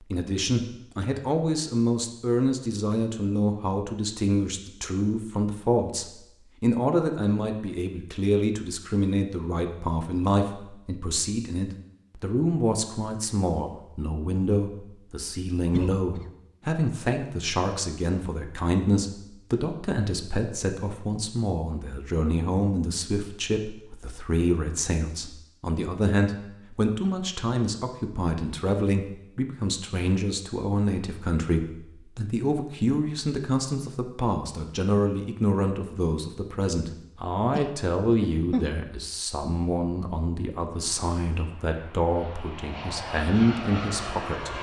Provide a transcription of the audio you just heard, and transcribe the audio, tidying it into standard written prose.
In addition, I had always a most earnest desire to know how to distinguish the true from the false, in order that I might be able clearly to discriminate the right path in life and proceed in it. The room was quite small, no window, the ceiling low. Having thanked the sharks again for their kindness, the doctor and his pet set off once more on their journey home in the swift ship with the 3 red sails. On the other hand, when too much time is occupied in traveling, we become strangers to our native country, and the over-curious in the customs of the past are generally ignorant of those of the present. I tell you, there is someone on the other side of that door putting his hand in his pocket.